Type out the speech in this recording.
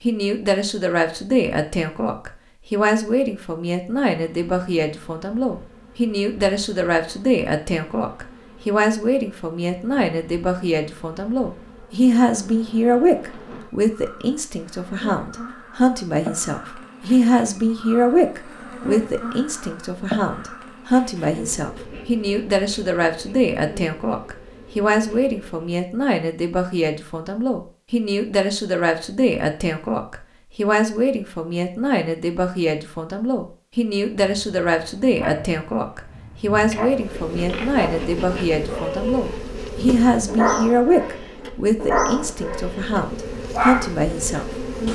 He knew that I should arrive today at 10 o'clock. He was waiting for me at 9 at the Barrière de Fontainebleau. He knew that I should arrive today at 10 o'clock. He was waiting for me at 9 at the Barrière de Fontainebleau. He has been here a week, with the instinct of a hound, hunting by himself. He has been here a week, with the instinct of a hound, hunting by himself. He knew that I should arrive today at 10 o'clock. He was waiting for me at 9 at the Barrière de Fontainebleau. He knew that I should arrive today at 10 o'clock. He was waiting for me at 9 at the Barrière de Fontainebleau. He knew that I should arrive today at 10 o'clock. He was waiting for me at 9 at the Barrière de Fontainebleau. He has been here a week, with the instinct of a hound, hunting by himself.